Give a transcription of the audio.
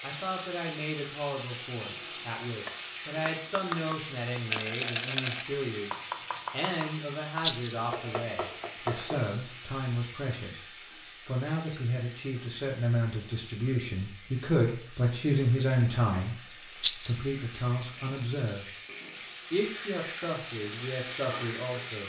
I thought that I made a tolerable sport at wit, but I had some notion at any rate of English billiards, and of a hazard off the way. If so, time was precious, for now that he had achieved a certain amount of distribution, he could, by choosing his own time, complete the task unobserved. If you have suffered, we have suffered also.